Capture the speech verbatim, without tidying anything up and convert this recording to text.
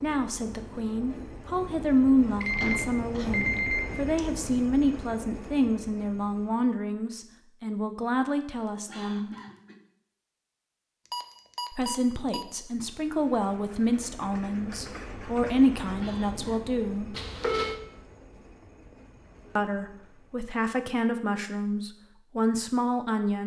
"Now," said the queen, "call hither Moonlight and Summer Wind, for they have seen many pleasant things in their long wanderings, and will gladly tell us them." Press in plates and sprinkle well with minced almonds, or any kind of nuts will do. Butter with half a can of mushrooms, one small onion,